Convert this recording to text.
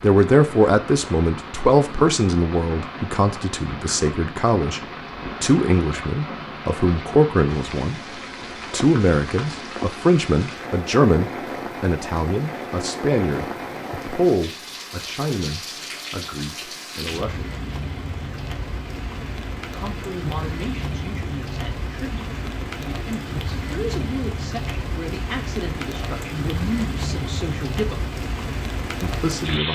There were therefore at this moment 12 persons in the world who constituted the Sacred College: 2 Englishmen, of whom Corcoran was one, 2 Americans, a Frenchman, a German, an Italian, a Spaniard, a Pole, a Chinaman, a Greek, and a Russian. Contrary modern nations usually assign tribute to the infants, there is a real exception where the accidental destruction removes some social diplomacy. Simplicity of a